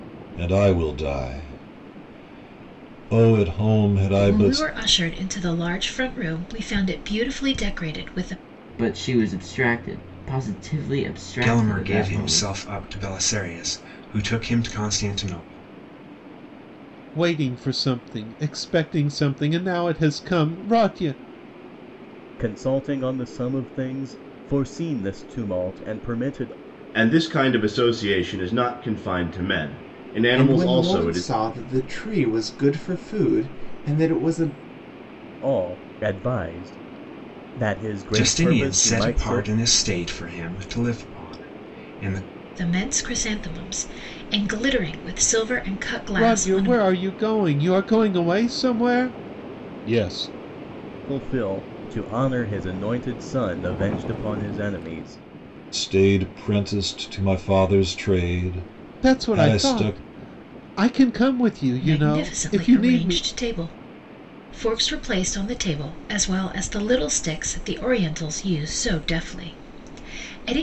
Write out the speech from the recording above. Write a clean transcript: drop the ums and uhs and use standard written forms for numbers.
and I will die. Oh, at home had I but... When we were ushered into the large front room, we found it beautifully decorated with a... But she was abstracted, positively abstracted. Gelimer gave himself up to Belisarius, who took him to Constantinople. Waiting for something, expecting something, and now it has come. Ratia! Consulting on the sum of things, foreseen this tumult, and permitted... And this kind of association is not confined to men. In animals also it is... saw that the tree was good for food, and that it was a... All advised that his great Justinian set apart an estate for him to live upon, and the men's chrysanthemums, and glittering with silver and cut glass. Roger, where are you going? You are going away somewhere? Yes. Fulfill, to honor his anointed son avenged upon his enemies. Stayed apprenticed to my father's trade. That's what I thought. I can come with you, you know, if you need me. Table. Forks were placed on the table, as well as the little sticks that the Orientals use so deftly.